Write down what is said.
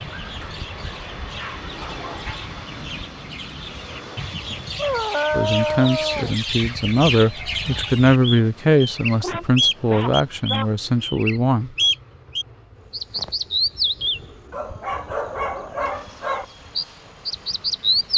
With intents, it impedes another, which could never be the case unless the principle of action were essentially one.